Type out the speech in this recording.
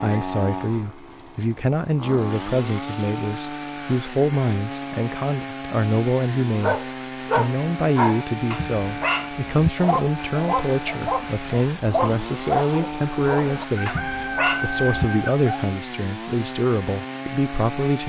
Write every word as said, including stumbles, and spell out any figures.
I am sorry for you, if you cannot endure the presence of neighbors whose whole minds and conduct are noble and humane, and known by you to be so. It comes from internal torture, a thing as necessarily temporary as faith. The source of the other kind of strength is durable. It be properly